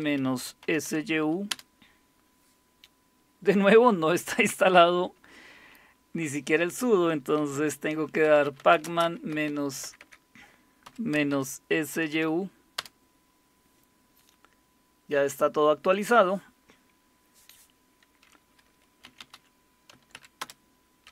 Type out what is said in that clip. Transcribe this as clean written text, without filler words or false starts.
menos SYU. De nuevo no está instalado ni siquiera el sudo, entonces tengo que dar pacman menos SYU. Ya está todo actualizado.